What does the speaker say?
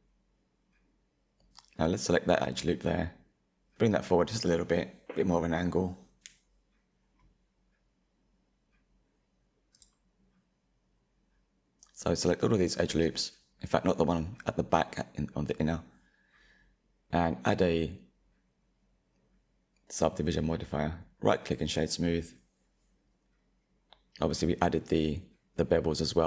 Now let's select that edge loop there. Bring that forward just a little bit more of an angle. So select all of these edge loops, in fact not the one at the back on the inner, and add a subdivision modifier. Right click and shade smooth. Obviously we added the bevels as well.